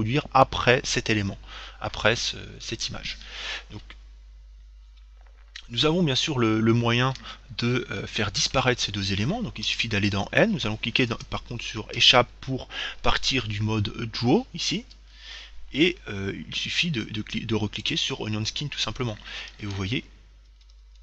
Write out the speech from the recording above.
produire après cet élément, après cette image. Donc, nous avons bien sûr le moyen de faire disparaître ces deux éléments, donc il suffit d'aller dans N, nous allons cliquer par contre sur échappe pour partir du mode Draw ici, et il suffit de recliquer sur Onion Skin tout simplement. Et vous voyez,